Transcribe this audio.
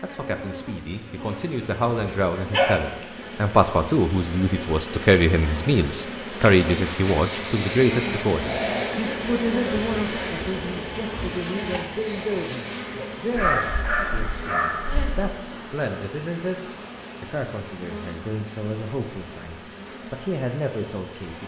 As for Captain Speedy, he continued to howl and growl in his cabin, and Passepartout, whose duty it was to carry him his meals, courageous as he was, took the greatest before him. "He's put in at the works, Captain, just beginning and getting dirty. There!" he exclaimed. "That's splendid, isn't it?" The car considered her doing so as a hopeful sign, but he had never told Katy